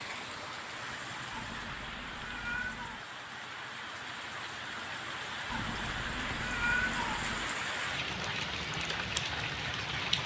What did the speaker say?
(no speech)